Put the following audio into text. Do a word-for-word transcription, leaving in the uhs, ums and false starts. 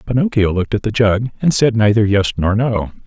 Pinocchio looked at the jug and said neither yes nor no.